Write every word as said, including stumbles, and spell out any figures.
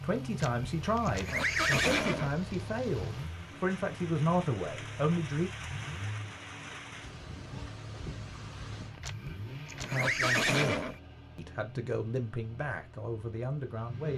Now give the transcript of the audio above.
Twenty times he tried, and twenty times he failed, for in fact he was not away, only dreaming. It had to go limping back over the underground way.